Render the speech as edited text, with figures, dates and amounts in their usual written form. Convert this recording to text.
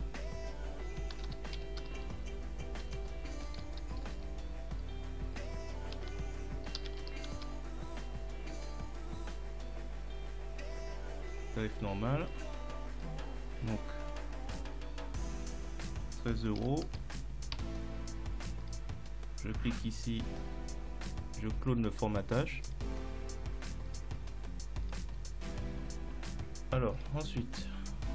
Tarif normal. Donc 13 €. Je clique ici, je clone le formatage. Alors ensuite